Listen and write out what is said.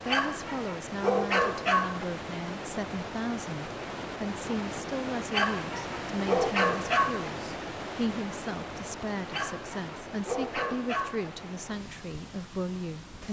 Though his followers now amounted to a number of near 7,000, and seemed still resolute to maintain his cause, he himself despaired of success, and secretly withdrew to the sanctuary of Beaulieu.